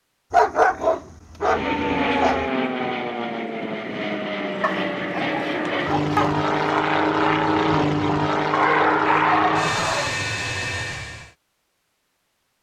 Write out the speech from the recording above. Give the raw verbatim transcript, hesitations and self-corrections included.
(no speech)